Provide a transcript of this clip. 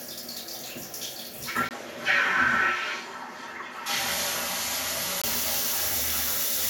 (no speech)